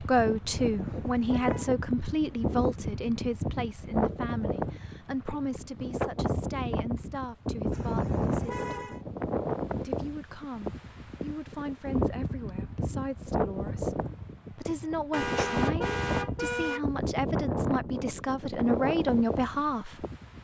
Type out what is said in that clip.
Go, too, when he had so completely vaulted into his place in the family, and promised to be such a stay and staff to his father and sister. And if you would come, you would find friends everywhere besides Dolores. But is it not worth trying, to see how much evidence might be discovered and arrayed on your behalf?